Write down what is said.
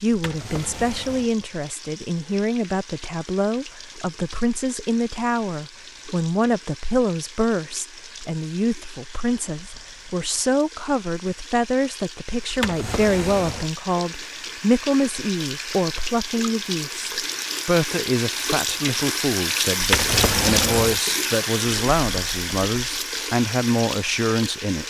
You would have been specially interested in hearing about the tableau of the princes in the tower when one of the pillows burst, and the youthful princes were so covered with feathers that the picture might very well have been called Michaelmas Eve, or Plucking the Geese. Bertha is a fat little fool, said Dick, in a voice that was as loud as his mother's, and had more assurance in it.